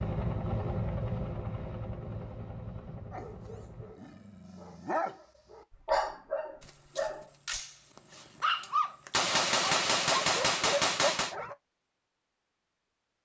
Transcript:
(no speech)